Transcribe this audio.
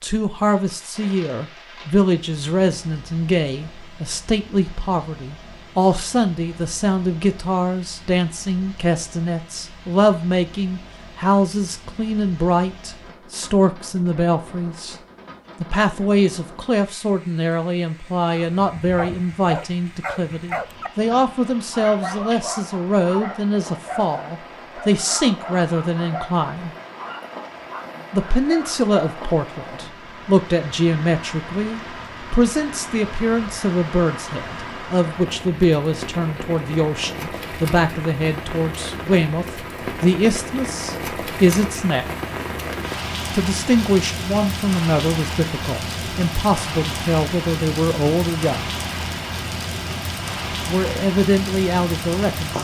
2 harvests a year, villages resonant and gay, a stately poverty. All Sunday the sound of guitars, dancing, castanets, love-making, houses clean and bright, storks in the belfries. The pathways of cliffs ordinarily imply a not very inviting declivity. They offer themselves less as a road than as a fall. They sink rather than incline. The peninsula of Portland, looked at geometrically, presents the appearance of a bird's head, of which the bill is turned toward the ocean, the back of the head towards Weymouth. The isthmus is its neck. To distinguish one from another was difficult, impossible to tell whether they were old or young. Were evidently out of the reckoning.